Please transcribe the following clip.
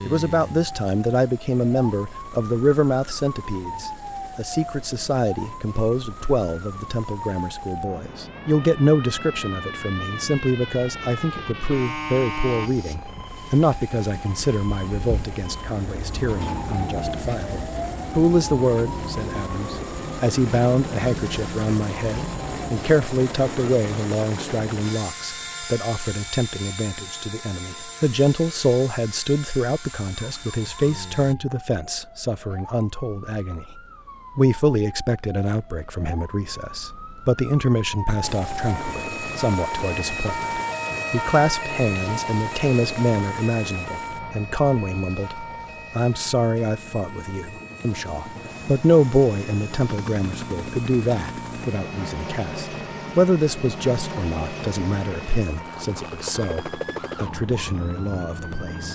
It was about this time that I became a member of the Rivermouth Centipedes, a secret society composed of 12 of the Temple Grammar School boys. You'll get no description of it from me, simply because I think it would prove very poor reading, and not because I consider my revolt against Conway's tyranny unjustifiable. "Fool is the word," said Adams, as he bound a handkerchief round my head and carefully tucked away the long straggling locks that offered a tempting advantage to the enemy. The gentle soul had stood throughout the contest with his face turned to the fence, suffering untold agony. We fully expected an outbreak from him at recess, but the intermission passed off tranquilly, somewhat to our disappointment. We clasped hands in the tamest manner imaginable, and Conway mumbled, "I'm sorry I fought with you, Grimshaw." But no boy in the Temple Grammar School could do that without losing caste. Whether this was just or not doesn't matter a pin, since it was so, a traditionary law of the place.